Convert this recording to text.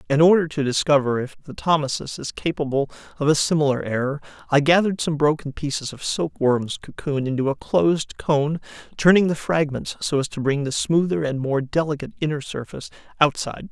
In order to discover if the Thomisus is capable of a similar error, I gathered some broken pieces of silkworm's cocoon into a closed cone, turning the fragments so as to bring the smoother and more delicate inner surface outside.